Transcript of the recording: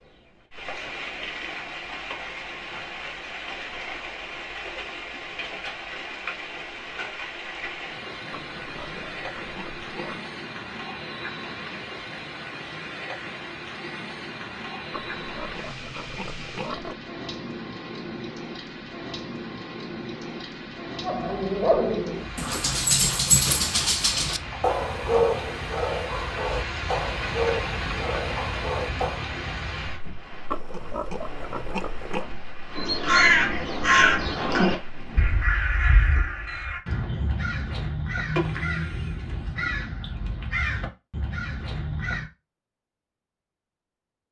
(no speech)